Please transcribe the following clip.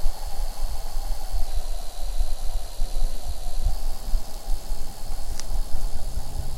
(no speech)